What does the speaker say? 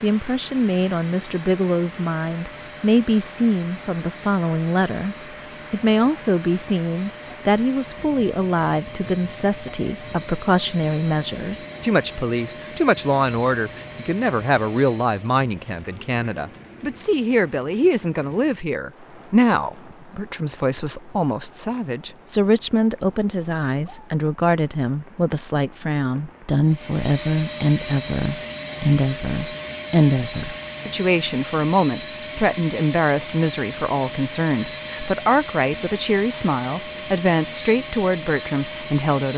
The impression made on Mr. Bigelow's mind may be seen from the following letter. It may also be seen that he was fully alive to the necessity of precautionary measures. Too much police, too much law and order. You can never have a real live mining camp in Canada. But see here, Billy, he isn't going to live here. Now, Bertram's voice was almost savage. Sir Richmond opened his eyes and regarded him with a slight frown. Done forever and ever and ever and ever. The situation, for a moment, threatened embarrassed misery for all concerned. But Arkwright, with a cheery smile, advanced straight toward Bertram and held out